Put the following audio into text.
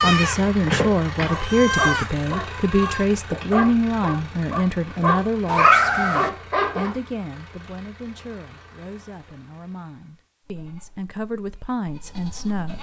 On the southern shore of what appeared to be the bay could be traced the gleaming line where it entered another large stream, and again the Buenaventura rose up in our mind, and covered with pines and snow.